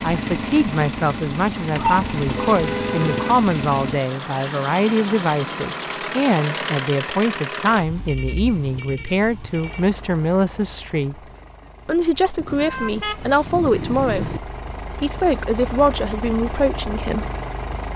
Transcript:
I fatigued myself as much as I possibly could in the commons all day by a variety of devices, and at the appointed time in the evening repaired to Mr. Millis's street. Only suggest a career for me, and I'll follow it tomorrow. He spoke as if Roger had been reproaching him.